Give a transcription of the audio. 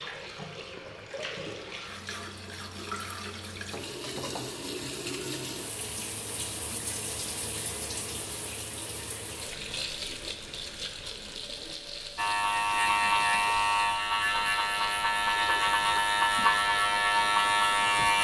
(no speech)